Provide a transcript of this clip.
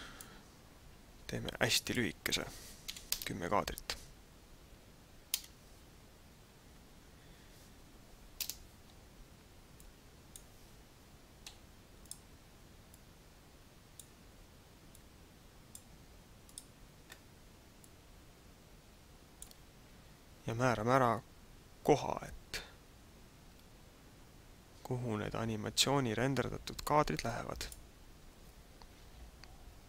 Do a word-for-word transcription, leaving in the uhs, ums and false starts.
teeme hästi lühikese, kümme kaadrit. Ja määrame ära koha, et kuhu need animatsiooni renderdatud kaadrid lähevad.